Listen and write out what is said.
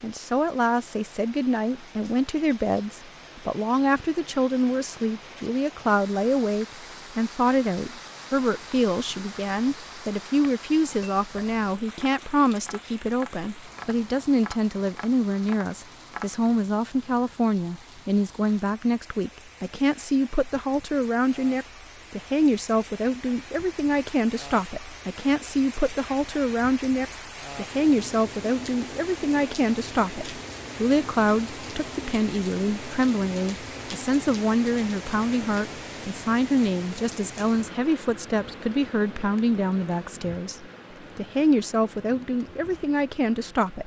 And so at last they said good night and went to their beds, but long after the children were asleep Julia Cloud lay awake and thought it out. "Herbert feels," she began, "that if you refuse his offer now, he can't promise to keep it open. But he doesn't intend to live anywhere near us. His home is off in California, and he's going back next week. I can't see you put the halter around your neck to hang yourself without doing everything I can to stop it. I can't see you put the halter around your neck to hang yourself without doing everything I can to stop it." Julia Cloud took the pen eagerly, tremblingly, a sense of wonder in her pounding heart, and signed her name just as Ellen's heavy footsteps could be heard pounding down the back stairs. "To hang yourself without doing everything I can to stop it."